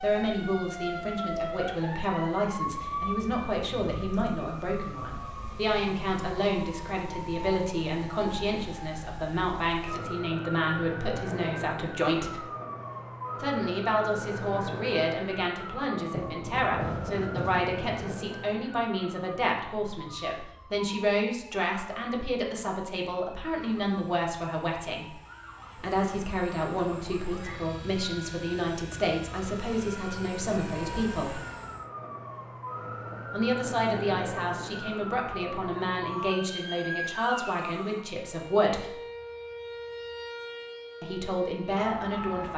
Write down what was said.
There are many rules the infringement of which will imperil a license, and he was not quite sure that he might not have broken one. The iron count alone discredited the ability and the conscientiousness of the mountebank, as he named the man who had put his nose out of joint. Suddenly, Baldos's horse reared and began to plunge as if in terror, so that the rider kept his seat only by means of adept horsemanship. Then she rose, dressed, and appeared at the supper table, apparently none the worse for her wetting. And as he's carried out 1 or 2 political missions for the United States, I suppose he's had to know some of those people. On the other side of the ice house, she came abruptly upon a man engaged in loading a child's wagon with chips of wood. He told in bare, unadorned